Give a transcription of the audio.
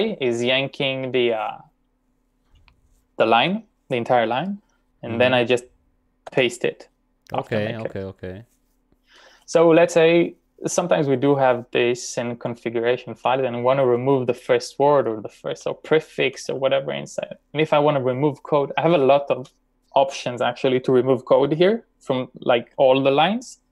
is yanking the line, the entire line, and then I just paste it. Okay. So let's say sometimes we do have this in configuration file and want to remove the first word or the first prefix or whatever inside. And if I want to remove code, I have a lot of options actually to remove code here from like all the lines.